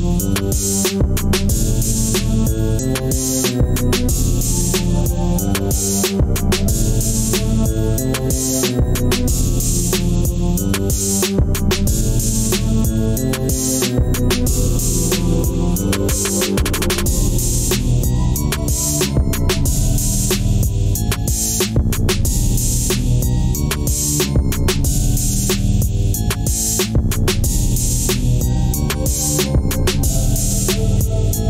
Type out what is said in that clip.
(no speech)